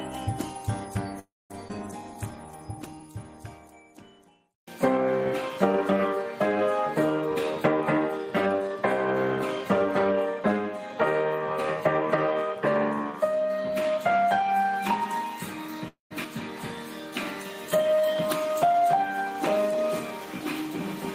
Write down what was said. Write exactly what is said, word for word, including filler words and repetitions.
(no speech)